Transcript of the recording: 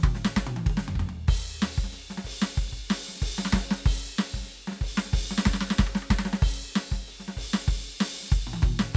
(no speech)